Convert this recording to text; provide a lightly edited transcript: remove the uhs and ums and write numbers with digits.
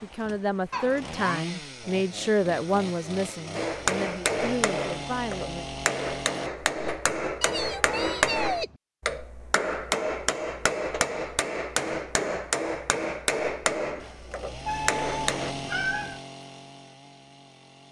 He counted them a third time, made sure that one was missing, and then he sneezed violently.